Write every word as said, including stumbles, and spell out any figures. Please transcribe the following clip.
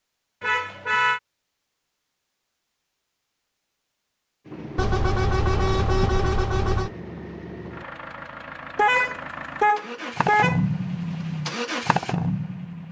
(no speech)